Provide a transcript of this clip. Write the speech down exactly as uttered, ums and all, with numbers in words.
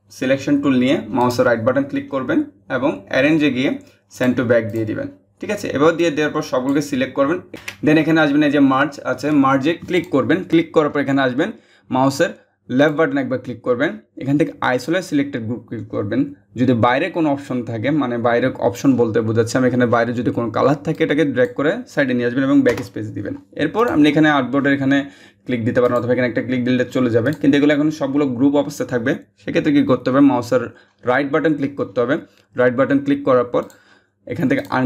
Selection tool নিয়ে মাউসের right button click করবেন এবং অ্যারেঞ্জে গিয়ে সেন্ড টু ব্যাক দিয়ে দিবেন। ঠিক আছে, এবার দিয়ে দেওয়ার পর সবগুলোকে সিলেক্ট করবেন। দেন এখানে আসবেন এই যে মার্জ আছে, মার্জে ক্লিক করবেন। ক্লিক করার পর এখানে আসবেন মাউসের লেফট বাটন একবার ক্লিক করবেন। এখান থেকে আইসোলেট সিলেক্টেড গ্রুপ ক্লিক করবেন। যদি বাইরে কোনো অপশন থাকে, মানে বাইরে অপশন বলতে বোঝাচ্ছে আমি এখানে বাইরে যদি কোনো কালার থাকে এটাকে ড্র্যাগ করে সাইডে নিয়ে আসবেন এবং ব্যাক স্পেস দিবেন। এরপর আপনি এখানে আর্টবোর্ডের এখানে ক্লিক দিতে পারেন অথবা এখানে একটা ক্লিক দিলে চলে যাবে, কিন্তু এগুলো এখন সবগুলো গ্রুপ অবস্থায় থাকবে। সেক্ষেত্রে কী করতে হবে, মাউসের রাইট বাটন ক্লিক করতে হবে। রাইট বাটন ক্লিক করার পর এখান থেকে